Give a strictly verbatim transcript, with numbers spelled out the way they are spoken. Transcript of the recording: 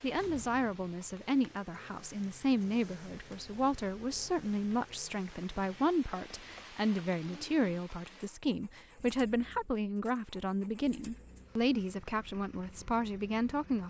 The undesirableness of any other house in the same neighbourhood for Sir Walter was certainly much strengthened by one part, and a very material part of the scheme, which had been happily engrafted on the beginning. Ladies of Captain Wentworth's party began talking of